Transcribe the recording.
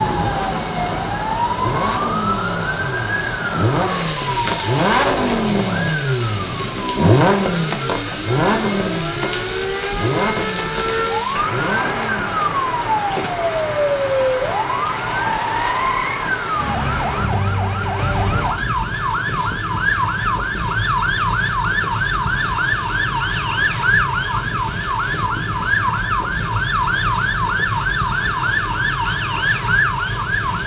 (no speech)